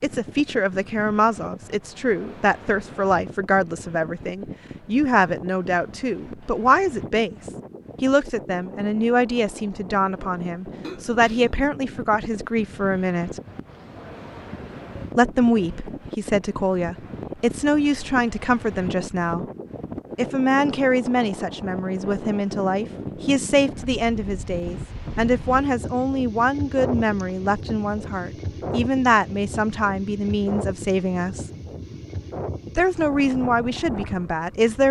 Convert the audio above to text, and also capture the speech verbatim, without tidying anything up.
It's a feature of the Karamazovs, it's true, that thirst for life, regardless of everything. You have it, no doubt, too. But why is it base? He looked at them, and a new idea seemed to dawn upon him, so that he apparently forgot his grief for a minute. "Let them weep," he said to Kolya. "It's no use trying to comfort them just now. If a man carries many such memories with him into life, he is safe to the end of his days. And if one has only one good memory left in one's heart, even that may sometime be the means of saving us. There's no reason why we should become bad, is there?